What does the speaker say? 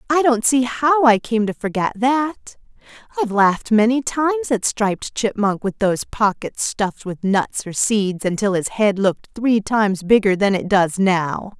I don't see how I came to forget that. I've laughed many times at Striped Chipmunk with those pockets stuffed with nuts or seeds until his head looked 3 times bigger than it does now.